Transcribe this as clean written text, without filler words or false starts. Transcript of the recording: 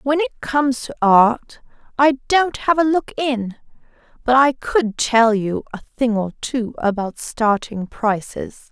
When it comes to art, I don't have a look in, but I could tell you a thing or two about starting prices.